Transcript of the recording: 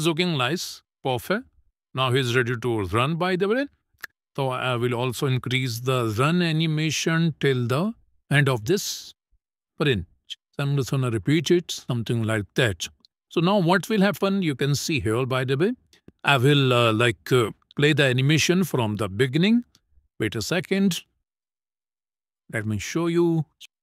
looking nice, perfect. Now he's ready to run, by the way. So I will also increase the run animation till the end of this sprint. So I'm just going to repeat it, something like that. So now what will happen, you can see here, by the way. I will play the animation from the beginning. Wait a second. Let me show you.